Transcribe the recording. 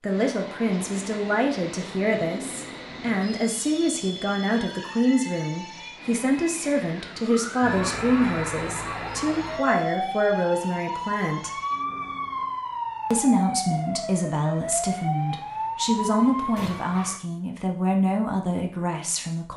The little prince was delighted to hear this, and as soon as he had gone out of the queen's room, he sent a servant to his father's greenhouses to inquire for a rosemary plant. This announcement Isabelle stiffened. She was on the point of asking if there were no other egress from the